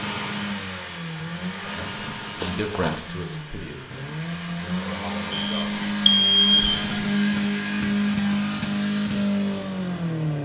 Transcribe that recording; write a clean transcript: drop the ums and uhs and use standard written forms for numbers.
Indifferent to its piteousness.